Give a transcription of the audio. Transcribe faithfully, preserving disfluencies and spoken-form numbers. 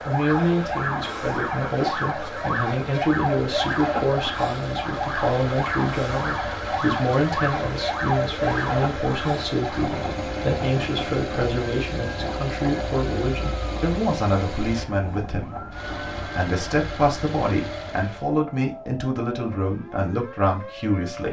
O'Neill maintains Frederick McAllister, and having entered into a secret correspondence with the parliamentary general, is more intent on schemes for his own personal safety than anxious for the preservation of his country or religion. There was another policeman with him, and they stepped past the body and followed me into the little room and looked round curiously.